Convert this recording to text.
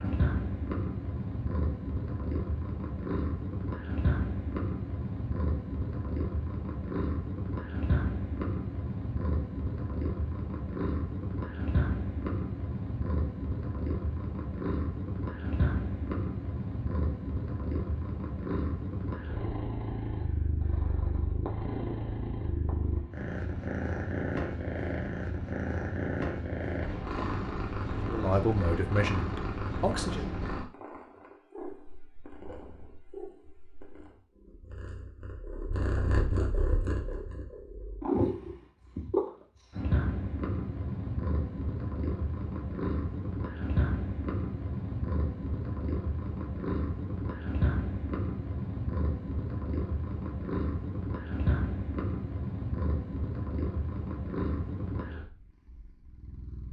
Reliable mode of measurement. Oxygen.